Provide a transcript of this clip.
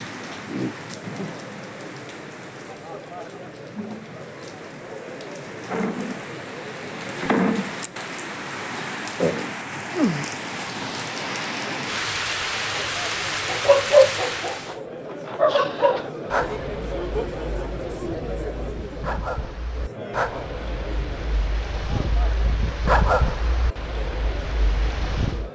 (no speech)